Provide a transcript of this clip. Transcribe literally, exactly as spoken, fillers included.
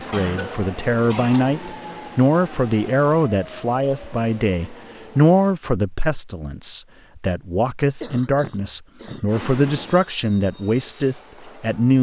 afraid for the terror by night, nor for the arrow that flieth by day, nor for the pestilence that walketh in darkness, nor for the destruction that wasteth at noon.